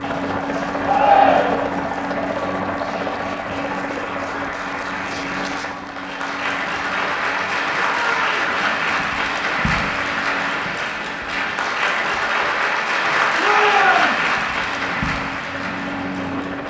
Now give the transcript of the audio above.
(no speech)